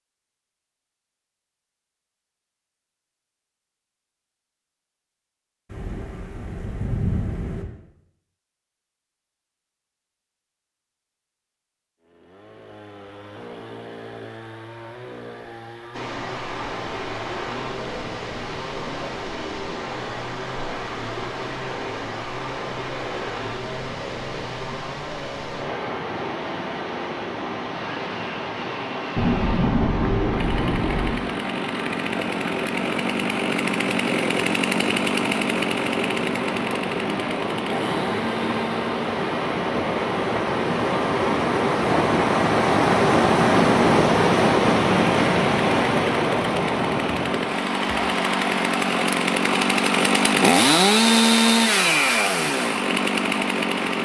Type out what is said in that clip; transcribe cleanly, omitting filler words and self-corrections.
(no speech)